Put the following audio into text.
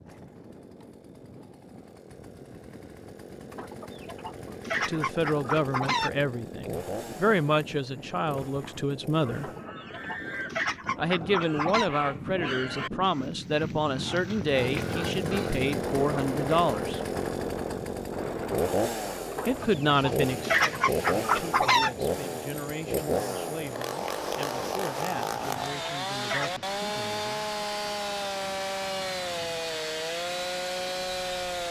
to the federal government for everything, very much as a child looks to its mother. I had given one of our creditors a promise that upon a certain day he should be paid $400. It could not have been expected that people who had spent generations in slavery, and before that, generations in the darkest